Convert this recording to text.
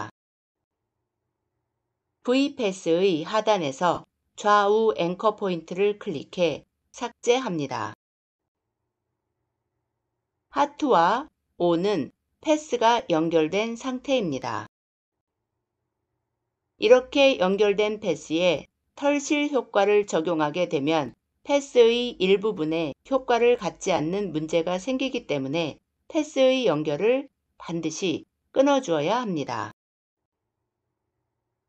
V패스의 하단에서 좌우 앵커 포인트를 클릭해 삭제합니다. 하트와 O는 패스가 연결된 상태입니다. 이렇게 연결된 패스에 털실 효과를 적용하게 되면 패스의 일부분에 효과를 갖지 않는 문제가 생기기 때문에 패스의 연결을 반드시 끊어주어야 합니다.